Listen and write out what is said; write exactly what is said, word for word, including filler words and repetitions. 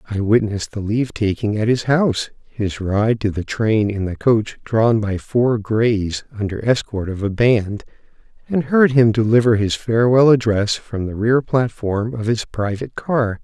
I witnessed the leave-taking at his house, his ride to the train in the coach drawn by four greys under escort of a band, and heard him deliver his farewell address from the rear platform of his private car.